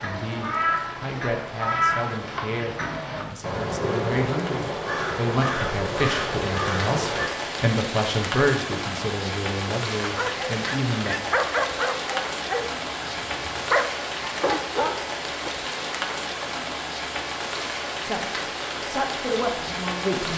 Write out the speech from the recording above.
Indeed, high-bred cats seldom care for their youngs unless they are very hungry. They much prefer fish to anything else, and the flesh of birds they consider a greater luxury than even the So, such were the words of Marguerite